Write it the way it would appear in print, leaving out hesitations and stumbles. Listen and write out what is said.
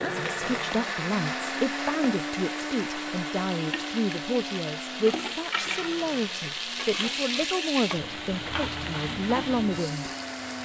As it switched off the lights, it bounded to its feet and dived through the portieres with such celerity that you saw little more of it than coach tails level on the wind.